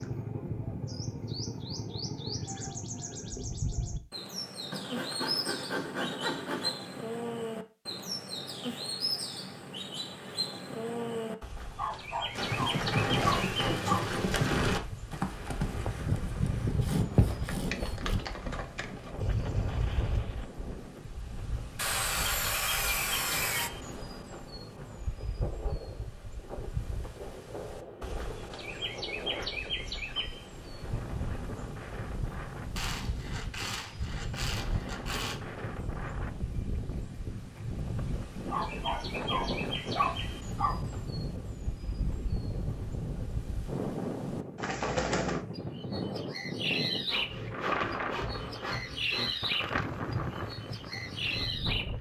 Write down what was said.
(no speech)